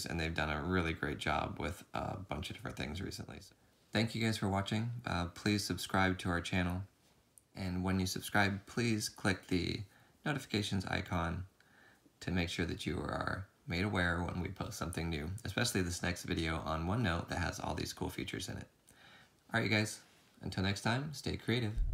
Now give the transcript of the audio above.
and they've done a really great job with a bunch of different things recently. So thank you guys for watching. Please subscribe to our channel, and when you subscribe, please click the notifications icon to make sure that you are made aware when we post something new, especially this next video on OneNote that has all these cool features in it. Alright you guys, until next time, stay creative.